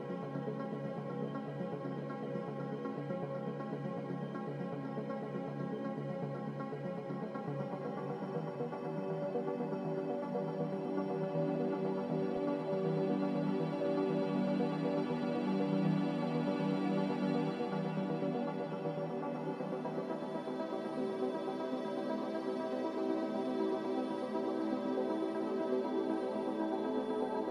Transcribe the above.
(no speech)